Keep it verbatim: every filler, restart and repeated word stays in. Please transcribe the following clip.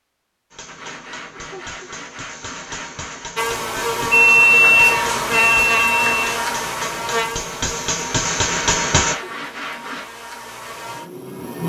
(no speech)